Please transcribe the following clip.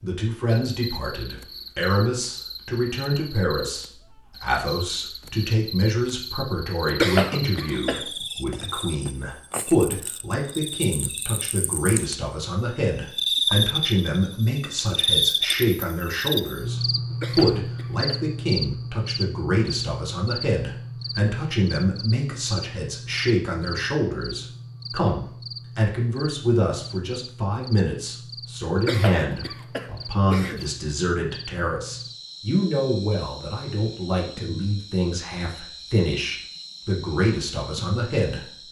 The two friends departed, Aramis to return to Paris, Athos to take measures preparatory to an interview with the Queen, would, like the king, touch the greatest of us on the head, and touching them make such heads shake on their shoulders, would, like the king, touch the greatest of us on the head, and touching them make such heads shake on their shoulders. Come, and converse with us for just 5 minutes, sword in hand, upon this deserted terrace. You know well that I don't like to leave things half-finished. The greatest of us on the head,